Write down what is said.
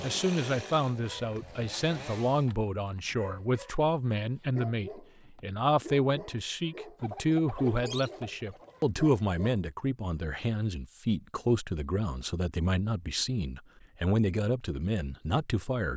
As soon as I found this out, I sent the longboat on shore with 12 men and the mate, and off they went to seek the 2 who had left the ship. I told 2 of my men to creep on their hands and feet close to the ground so that they might not be seen, and when they got up to the men, not to fire,